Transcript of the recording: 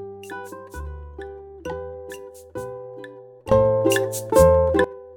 (no speech)